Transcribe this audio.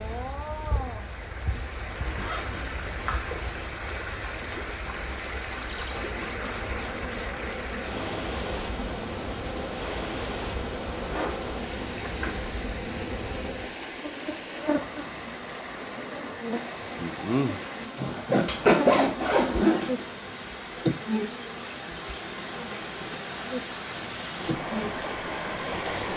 (no speech)